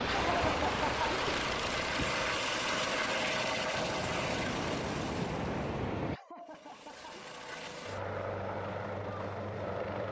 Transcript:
(no speech)